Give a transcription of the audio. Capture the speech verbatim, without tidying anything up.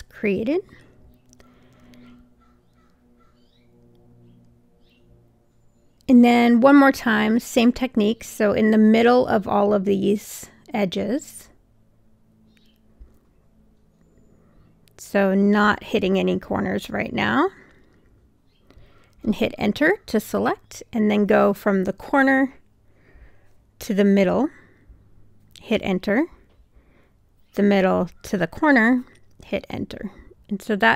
created. And then one more time, same technique. So in the middle of all of these edges. So not hitting any corners right now. And hit enter to select, and then go from the corner to the middle. Hit enter. The middle to the corner, hit enter. And so that